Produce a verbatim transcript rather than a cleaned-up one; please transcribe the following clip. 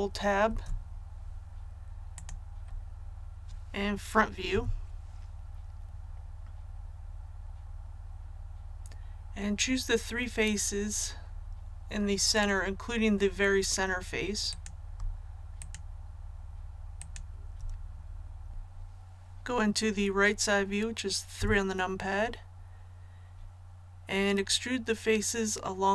tab and front view, and choose the three faces in the center, including the very center face. Go into the right side view, which is three on the numpad, and extrude the faces along